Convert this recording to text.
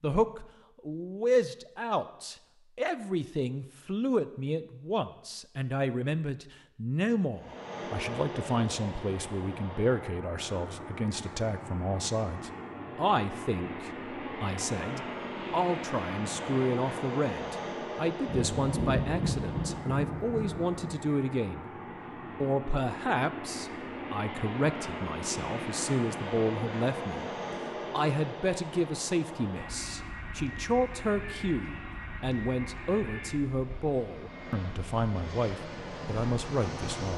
The hook whizzed out. Everything flew at me at once, and I remembered no more. I should like to find some place where we can barricade ourselves against attack from all sides. I think, I said, I'll try and screw it off the red. I did this once by accident, and I've always wanted to do it again. Or perhaps I corrected myself as soon as the ball had left me. I had better give a safety miss. She chalked her cue and went over to her ball. To find my wife, but I must right this wrong.